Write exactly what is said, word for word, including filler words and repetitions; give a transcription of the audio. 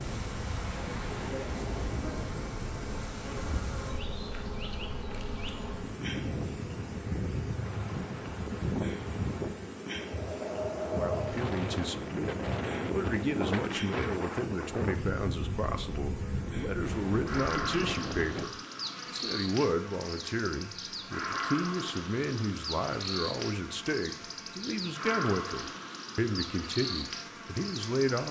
While feeling to submit, in order to get as much mail within the twenty pounds as possible, letters were written on tissue paper. He said he would, volunteering. With the keenness of men whose lives are always at stake, to leave his gun with them, for him to continue, but he was laid off